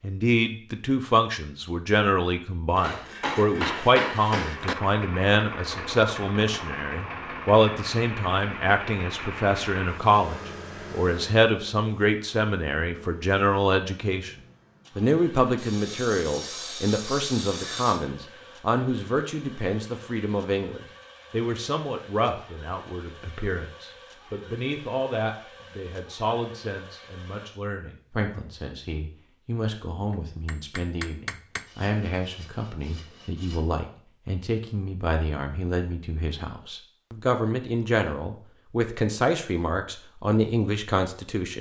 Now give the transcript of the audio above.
Indeed, the two functions were generally combined, for it was quite common to find a man a successful missionary, while at the same time acting as professor in a college, or as head of some great seminary for general education. The new republican materials in the persons of the Commons, on whose virtue depends the freedom of England. They were somewhat rough in outward appearance, but beneath all that they had solid sense and much learning. Franklin, says he, you must go home with me and spend the evening. I am to have some company that you will like. And taking me by the arm, he led me to his house. Government in general, with concise remarks on the English Constitution.